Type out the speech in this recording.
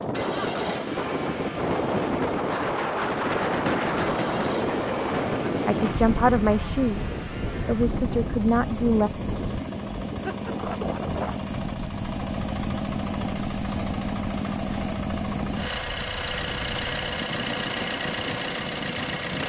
I could jump out of my shoes, but his sister could not do less.